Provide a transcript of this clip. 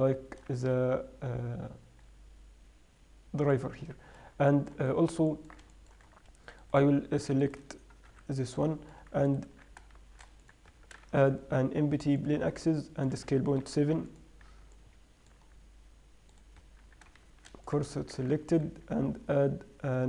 like the driver here. And also I will select this one and add an empty plane axis and scale 0.7. Cursor selected, and add an